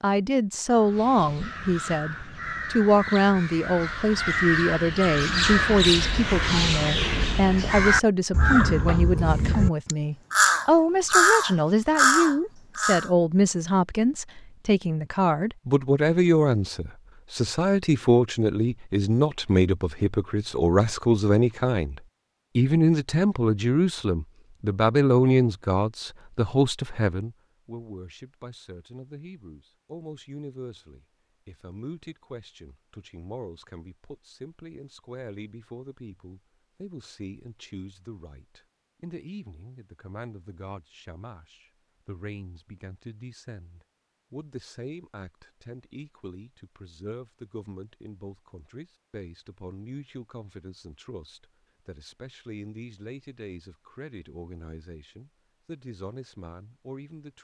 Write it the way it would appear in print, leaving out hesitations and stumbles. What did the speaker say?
"I did so long," he said, "to walk round the old place with you the other day before these people came there, and I was so disappointed when you would not come with me." "Oh, Mr. Reginald, is that you?" said old Mrs. Hopkins, taking the card. "But whatever your answer, society fortunately is not made up of hypocrites or rascals of any kind. Even in the temple at Jerusalem, the Babylonians' gods, the host of heaven, were worshipped by certain of the Hebrews. Almost universally, if a mooted question touching morals can be put simply and squarely before the people, they will see and choose the right." In the evening, at the command of the god Shamash, the rains began to descend. Would the same act tend equally to preserve the government in both countries, based upon mutual confidence and trust, that especially in these later days of credit organization, the dishonest man or even the